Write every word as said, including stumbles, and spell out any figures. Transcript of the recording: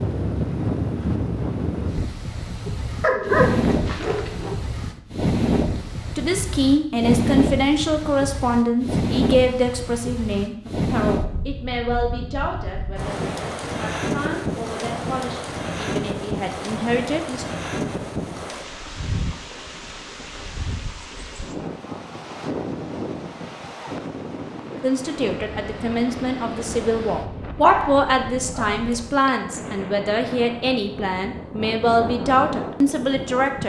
To this key, in his confidential correspondence, he gave the expressive name Tarot. It may well be doubted whether he had time over that polish, even if he had inherited his constituted at the commencement of the Civil War. What were at this time his plans, and whether he had any plan, may well be doubted. Principally directed